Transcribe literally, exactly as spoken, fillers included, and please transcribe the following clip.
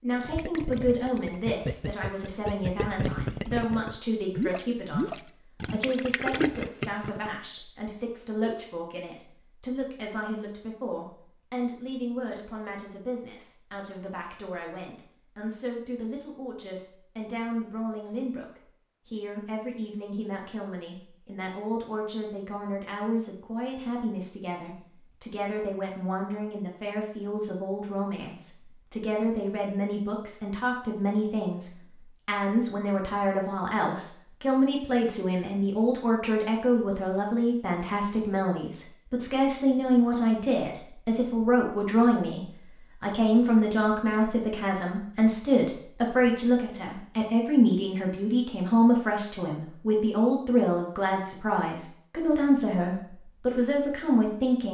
Now taking for good omen this, that I was a seven-year Valentine, though much too big for a Cupidon, I chose a seven-foot staff of ash, and fixed a loach fork in it, to look as I had looked before, and leaving word upon matters of business, out of the back door I went, and so through the little orchard, and down the brawling Lynn brook. Here every evening he met Kilmeny. In that old orchard they garnered hours of quiet happiness together. Together they went wandering in the fair fields of old romance. Together they read many books and talked of many things. And, when they were tired of all else, Kilmeny played to him, and the old orchard echoed with her lovely, fantastic melodies. But scarcely knowing what I did, as if a rope were drawing me, I came from the dark mouth of the chasm, and stood, afraid to look at her. At every meeting her beauty came home afresh to him, with the old thrill of glad surprise. Could not answer her, but was overcome with thinking